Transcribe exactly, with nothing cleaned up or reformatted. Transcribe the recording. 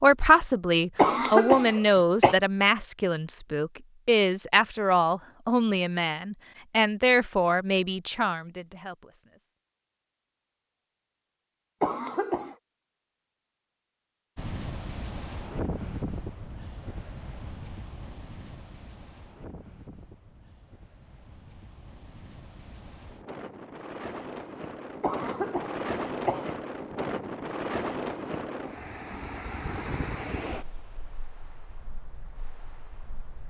Or possibly a woman knows that a masculine spook is, after all, only a man, and therefore may be charmed into helplessness.